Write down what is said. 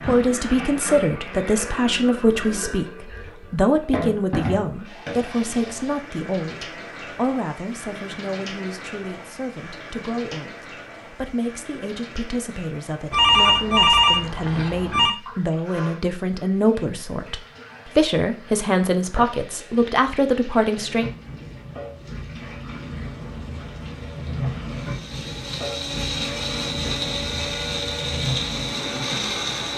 For it is to be considered that this passion of which we speak, though it begin with the young, yet forsakes not the old, or rather suffers no one who is truly its servant to grow old, but makes the aged participators of it not less than the tender maiden, though in a different and nobler sort. Fisher, his hands in his pockets, looked after the departing stranger.